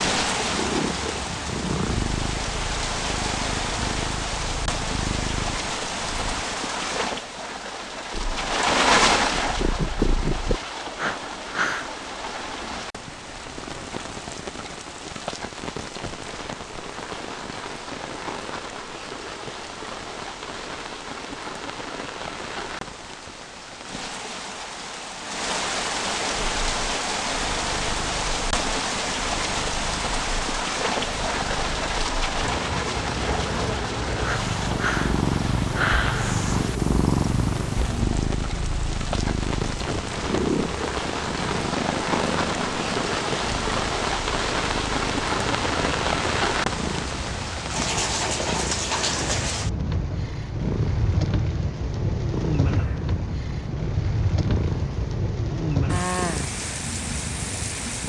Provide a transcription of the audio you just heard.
(no speech)